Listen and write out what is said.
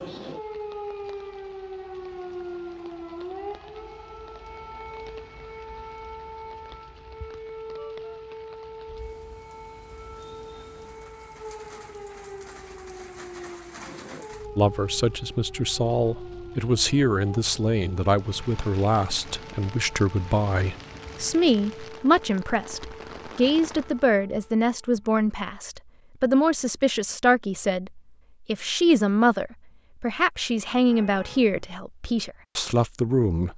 Lover such as Mr. Saul, it was here in this lane that I was with her last, and wished her goodbye. Smee, much impressed, gazed at the bird as the nest was borne past, but the more suspicious Starkey said, "If she's a mother, perhaps she's hanging about here to help Peter." Left the room,